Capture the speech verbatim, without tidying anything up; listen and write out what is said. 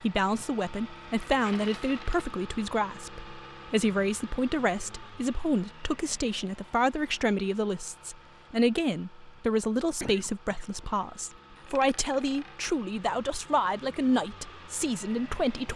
He balanced the weapon and found that it fitted perfectly to his grasp. As he raised the point to rest, his opponent took his station at the farther extremity of the lists, and again there was a little space of breathless pause. "For I tell thee, truly thou dost ride like a knight, seasoned in twenty